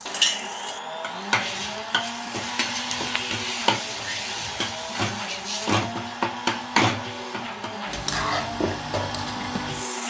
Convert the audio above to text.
(no speech)